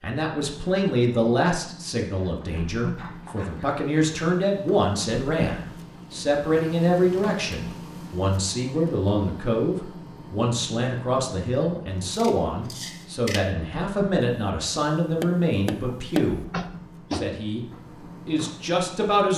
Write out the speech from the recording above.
And that was plainly the last signal of danger, for the Buccaneers turned at once and ran, separating in every direction, one seaward along the cove, one slant across the hill, and so on, so that in half a minute not a sign of them remained but Pew. Said he, "is just about as